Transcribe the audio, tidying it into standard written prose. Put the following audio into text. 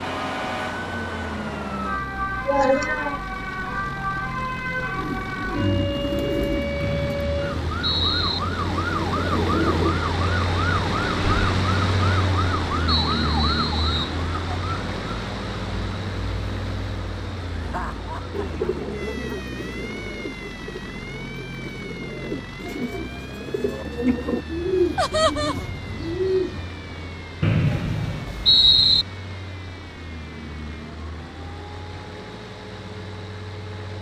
(no speech)